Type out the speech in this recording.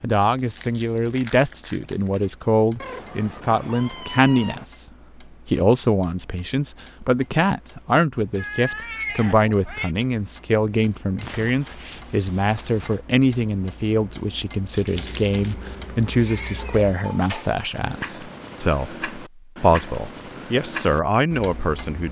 A dog is singularly destitute in what is called, in Scotland, candiness. He also wants patience, but the cat, armed with this gift, combined with cunning and skill gained from experience, is master for anything in the field which she considers game, and chooses to square her moustache at. Boswell. Yes, sir, I know a person who